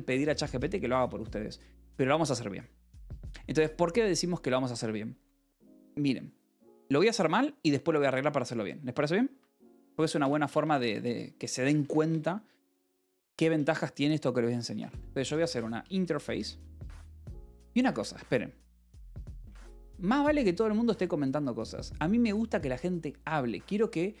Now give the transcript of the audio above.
pedir a ChatGPT que lo haga por ustedes. Pero lo vamos a hacer bien. Entonces, ¿por qué decimos que lo vamos a hacer bien? Miren, lo voy a hacer mal y después lo voy a arreglar para hacerlo bien. ¿Les parece bien? Porque es una buena forma de que se den cuenta qué ventajas tiene esto que les voy a enseñar. Entonces yo voy a hacer una interface. Y una cosa, esperen. Más vale que todo el mundo esté comentando cosas. A mí me gusta que la gente hable. Quiero que